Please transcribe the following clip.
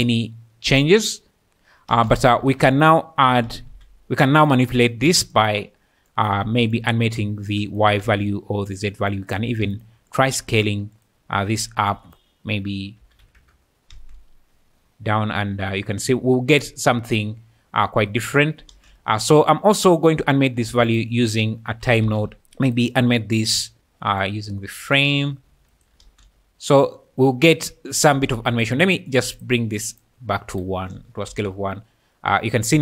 any changes, but we can now manipulate this by maybe animating the Y value or the Z value. We can even try scaling this up, maybe down, and you can see we'll get something quite different. So I'm also going to animate this value using a time node. Maybe animate this using the frame. So we'll get some bit of animation. Let me just bring this back to 1, to a scale of 1. You can see